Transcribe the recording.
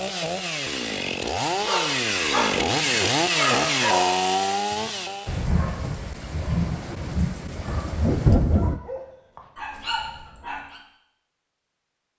(no speech)